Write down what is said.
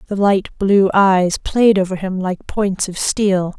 The light blue eyes played over him like points of steel.